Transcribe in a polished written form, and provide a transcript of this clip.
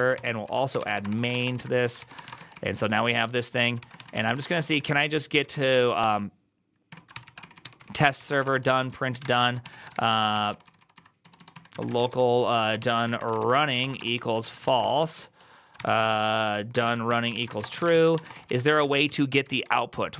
and we'll also add main to this. And so now we have this thing. And I'm just going to see, can I just get to test server done, print done, local done running equals false. Done running equals true. Is there a way to get the output?